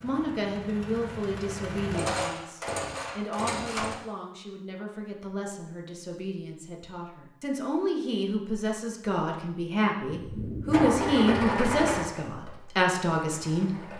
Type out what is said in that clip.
Monica had been willfully disobedient once, and all her life long she would never forget the lesson her disobedience had taught her. Since only he who possesses God can be happy, who is he who possesses God? Asked Augustine.